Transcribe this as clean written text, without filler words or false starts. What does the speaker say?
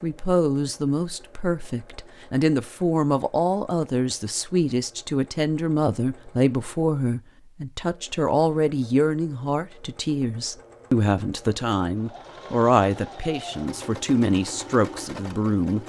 Repose the most perfect, and in the form of all others the sweetest to a tender mother, lay before her, and touched her already yearning heart to tears. You haven't the time, or I the patience for too many strokes of the broom.